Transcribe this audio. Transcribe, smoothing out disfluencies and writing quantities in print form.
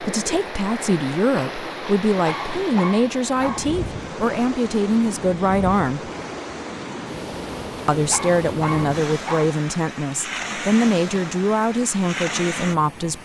But to take Patsy to Europe would be like pulling the Major's eye teeth or amputating his good right arm. Others stared at one another with grave intentness. Then the Major drew out his handkerchief and mopped his